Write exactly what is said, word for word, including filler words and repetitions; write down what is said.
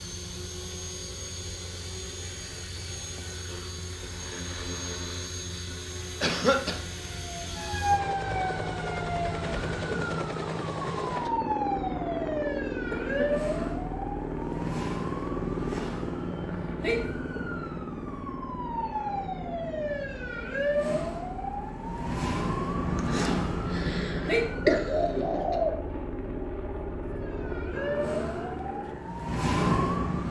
(no speech)